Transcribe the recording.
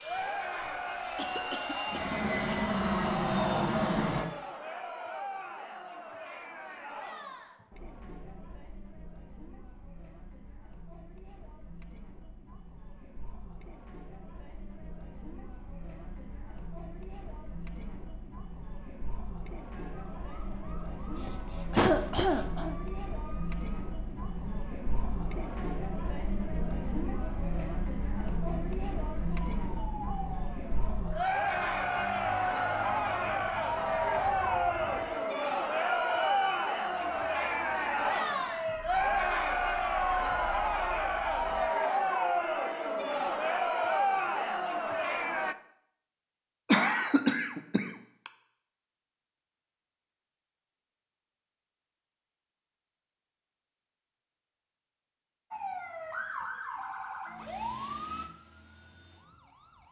(no speech)